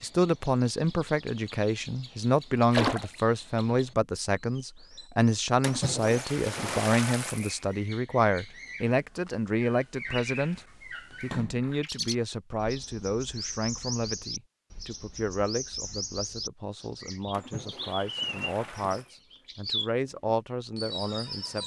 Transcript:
He stood upon his imperfect education, his not belonging to the first families but the seconds, and his shunning society as debarring him from the study he required. Elected and re-elected president, he continued to be a surprise to those who shrank from levity, to procure relics of the blessed apostles and martyrs of Christ from all parts, and to raise altars in their honor in separate